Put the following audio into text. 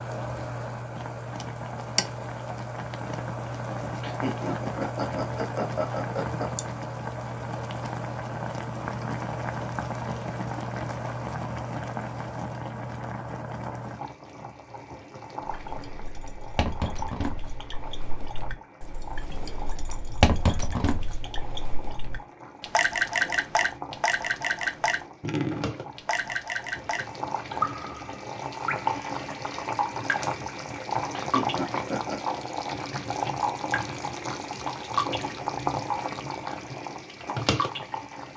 (no speech)